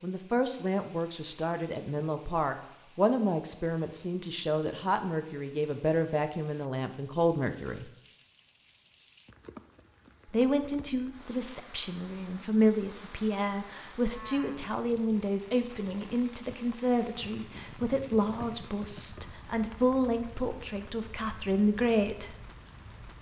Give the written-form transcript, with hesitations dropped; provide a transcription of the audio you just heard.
When the first lamp works were started at Menlo Park, one of my experiments seemed to show that hot mercury gave a better vacuum in the lamp than cold mercury. They went into the reception room, familiar to Pierre, with 2 Italian windows opening into the conservatory, with its large bust and full-length portrait of Catherine the Great.